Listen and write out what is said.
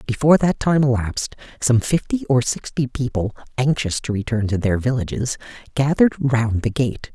Before that time elapsed, some 50 or 60 people, anxious to return to their villages, gathered round the gate.